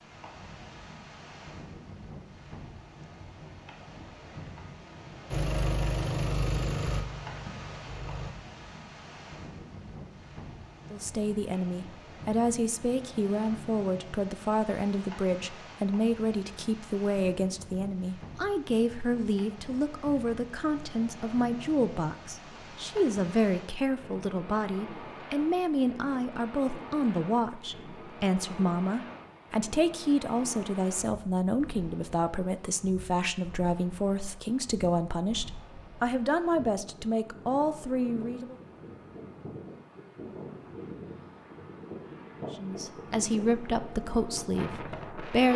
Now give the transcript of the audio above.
Stay the enemy, and as he spake he ran forward toward the farther end of the bridge, and made ready to keep the way against the enemy. I gave her leave to look over the contents of my jewel box. She is a very careful little body, and Mammy and I are both on the watch, answered Mamma. And take heed also to thyself in thine own kingdom, if thou permit this new fashion of driving forth kings to go unpunished. I have done my best to make all three readable. As he ripped up the coat sleeve, bare